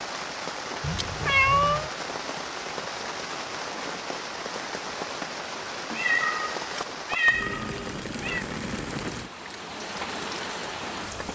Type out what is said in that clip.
(no speech)